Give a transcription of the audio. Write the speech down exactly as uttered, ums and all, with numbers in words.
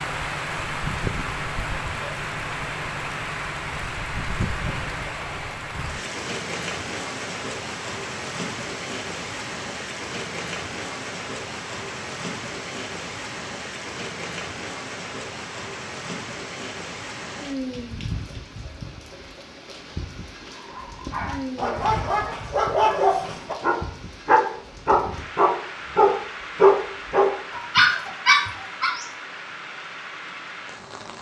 (no speech)